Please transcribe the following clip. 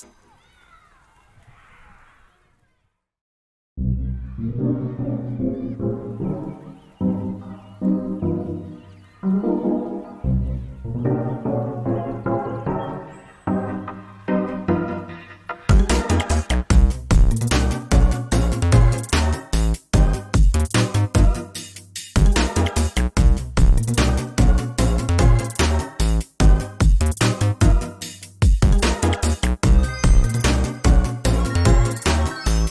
(no speech)